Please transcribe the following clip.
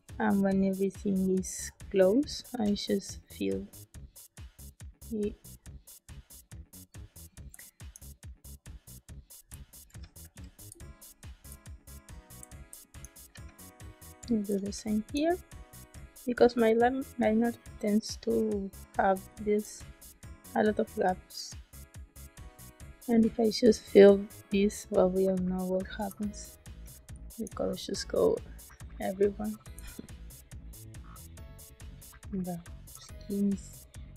and when everything is close, I just feel it. I do the same here, because my liner tends to have a lot of gaps, and if I just fill this, well, we all know what happens. The colors just go everywhere. The skin is